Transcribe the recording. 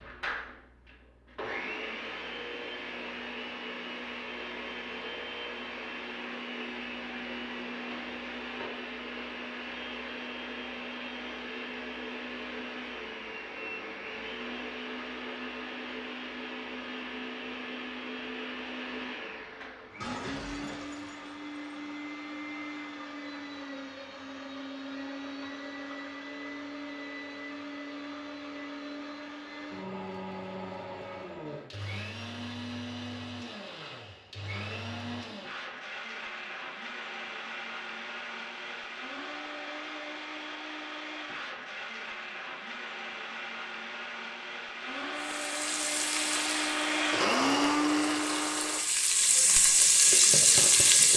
(no speech)